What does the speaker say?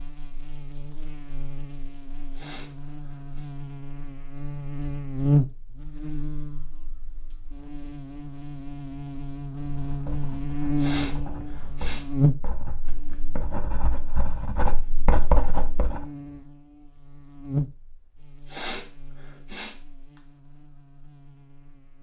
(no speech)